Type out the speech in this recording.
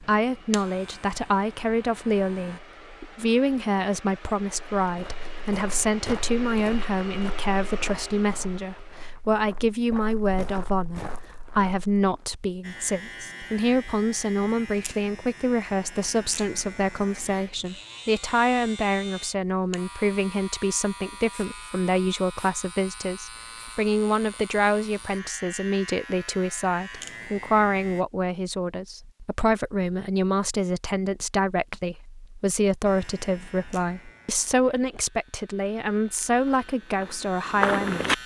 I acknowledge that I carried off Leoline, viewing her as my promised bride, and have sent her to my own home in the care of a trusty messenger, where I give you my word of honour, I have not been since." And hereupon Sir Norman briefly and quickly rehearsed the substance of their conversation, the attire and bearing of Sir Norman proving him to be something different from their usual class of visitors, bringing one of the drowsy apprentices immediately to his side, inquiring what were his orders. "A private room and your master's attendance directly," was the authoritative reply. So unexpectedly, and so like a ghost or a highwayman,